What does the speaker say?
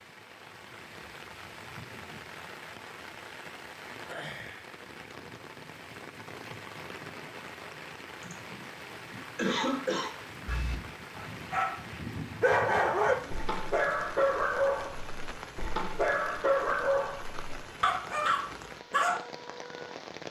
(no speech)